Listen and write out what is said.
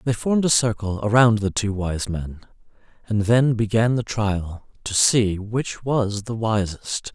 They formed a circle around the 2 wise men, and then began the trial to see which was the wisest.